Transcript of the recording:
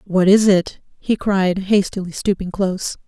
"What is it?" he cried, hastily stooping close.